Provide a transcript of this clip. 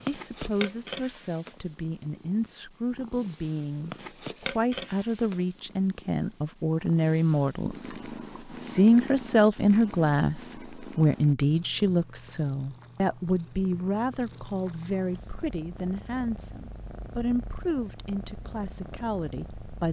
She supposes herself to be an inscrutable being, quite out of the reach and ken of ordinary mortals. Seeing herself in her glass, where indeed she looks so, that would be rather called very pretty than handsome, but improved into classicality by